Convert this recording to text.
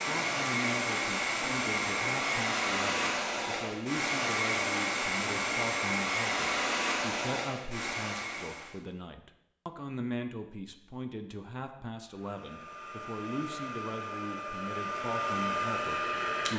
Start on a note of needing to half past 11 before loosing the red weeds committed softening the carpet. He shut up his task-book for the night. The clock on the mantelpiece pointed to 11:30 before Lucy the Resolute permitted faulting the carpet.